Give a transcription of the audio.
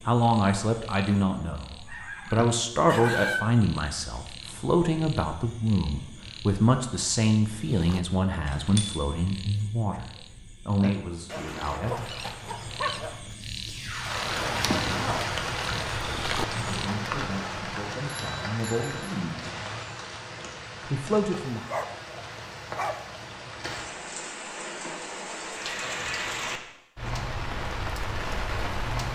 How long I slept, I do not know, but I was startled at finding myself floating about the room with much the same feeling as one has when floating in water, only it was without effort. We floated from the